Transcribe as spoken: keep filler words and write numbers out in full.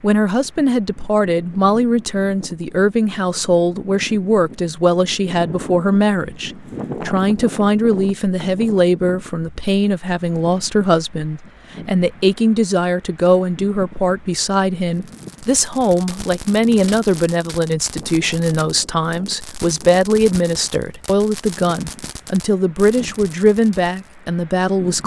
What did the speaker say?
When her husband had departed, Molly returned to the Irving household where she worked as well as she had before her marriage, trying to find relief in the heavy labor from the pain of having lost her husband and the aching desire to go and do her part beside him. This home, like many another benevolent institution in those times, was badly administered, oiled at the gun, until the British were driven back and the battle was